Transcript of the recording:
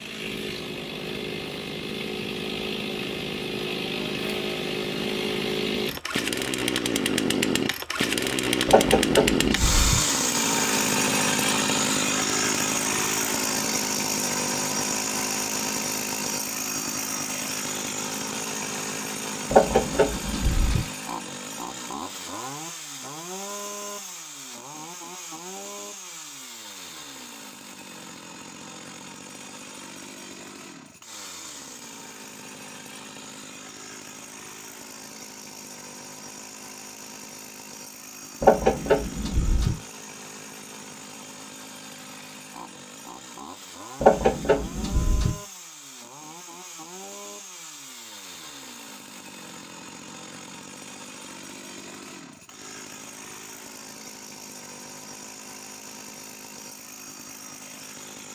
(no speech)